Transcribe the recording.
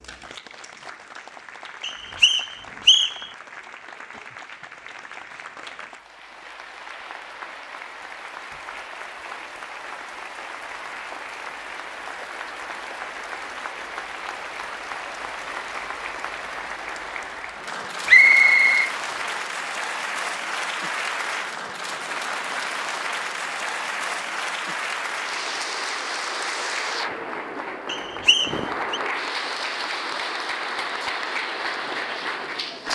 (no speech)